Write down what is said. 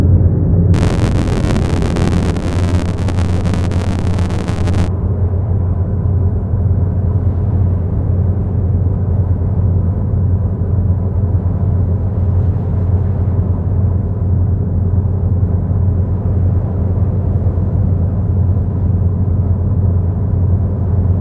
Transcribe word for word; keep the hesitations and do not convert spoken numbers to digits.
(no speech)